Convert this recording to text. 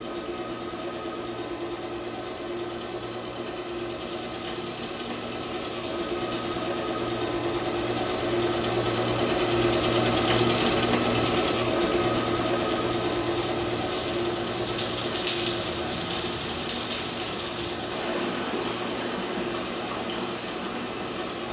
(no speech)